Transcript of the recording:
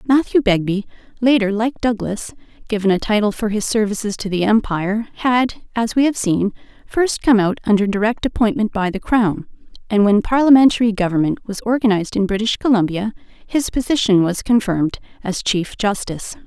Matthew Begbie, later, like Douglas, given a title for his services to the Empire, had, as we have seen, first come out under direct appointment by the Crown, and when parliamentary government was organized in British Columbia, his position was confirmed as Chief Justice.